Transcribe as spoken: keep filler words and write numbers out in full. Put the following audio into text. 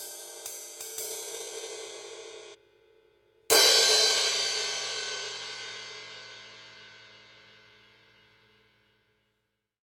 (no speech)